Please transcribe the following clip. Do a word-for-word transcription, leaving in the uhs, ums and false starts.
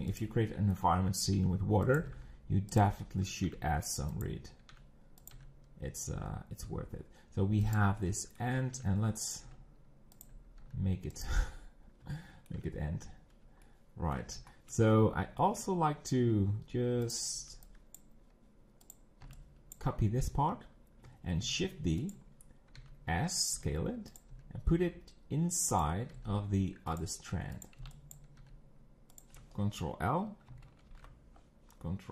If you create an environment scene with water, you definitely should add some reed. It's uh, it's worth it. So we have this end, and let's make it make it end. Right. So I also like to just copy this part and Shift D, S, scale it, and put it inside of the other strand. Control L, Control